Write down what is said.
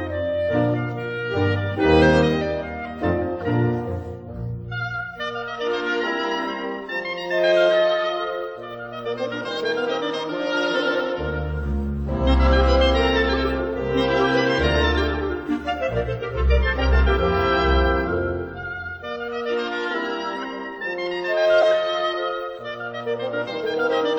(no speech)